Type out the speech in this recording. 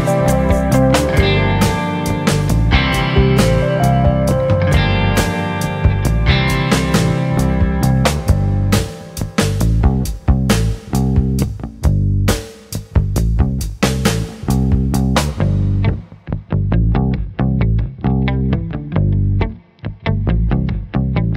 (no speech)